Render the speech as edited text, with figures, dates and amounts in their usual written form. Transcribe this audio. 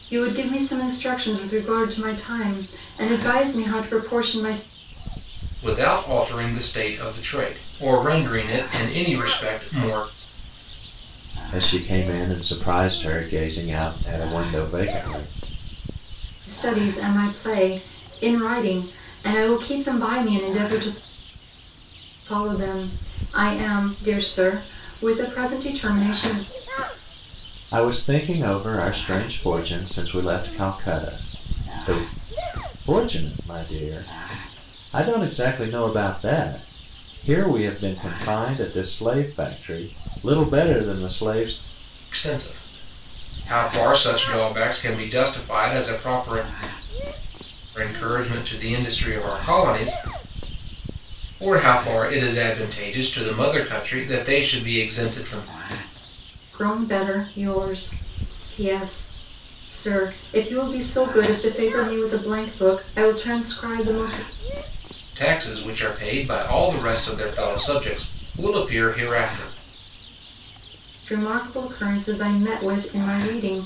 He would give me some instructions with regard to my time, and advise me how to proportion my... without altering the state of the trade, or rendering it in any respect more... As she came in and surprised her gazing out at a window vacantly. Studies and my play, in writing, and I will keep them by me and endeavor to follow them. I am, dear sir, with the present determination... I was thinking over our strange fortune since we left Calcutta. The fortune, my dear? I don't exactly know about that. Here we have been confined at this slave factory, little better than the slaves... Extensive. How far such drawbacks can be justified as a proper encouragement to the industry of our colonies, or how far it is advantageous to the mother country that they should be exempted from... Grown better, yours. P.S. Sir, if you will be so good as to favor me with a blank book, I will transcribe the most... Taxes which are paid by all the rest of their fellow subjects will appear hereafter. Remarkable occurrences I met with in my reading.